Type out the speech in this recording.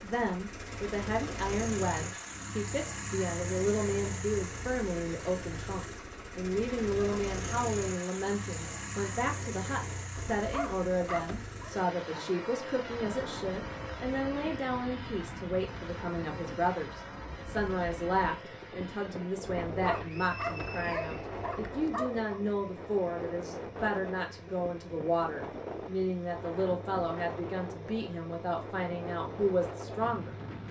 Then, with a heavy iron wedge, he fixed the end of the little man's beard firmly in the oaken trunk, and leaving the little man howling and lamenting, went back to the hut, set it in order again, saw that the sheep was cooking as it should, and then lay down in peace to wait for the coming of his brothers. Sunrise laughed, and tugged him this way and that, and mocked him, crying out, "If you do not know the ford, it is better not to go into the water," meaning that the little fellow had begun to beat him without finding out who was the stronger.